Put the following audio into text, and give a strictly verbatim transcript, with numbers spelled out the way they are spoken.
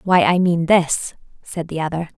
"Why, I mean this," said the other.